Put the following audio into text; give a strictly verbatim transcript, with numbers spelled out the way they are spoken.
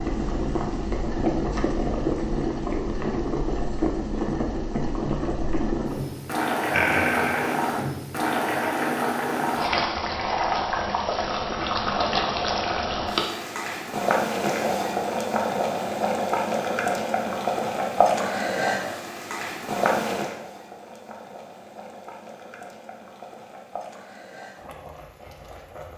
(no speech)